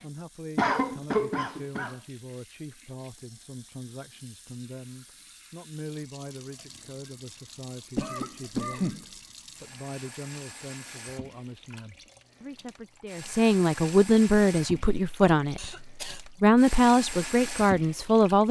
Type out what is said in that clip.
Unhappily, it cannot be concealed that he bore a chief part in some transactions condemned, not merely by the rigid code of the society to which he belonged, but by the general sense of all honest men. Every separate stair sang like a woodland bird as you put your foot on it. Round the palace were great gardens full of all the